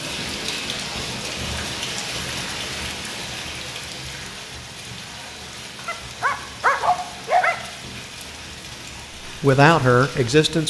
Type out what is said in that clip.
Without her, existence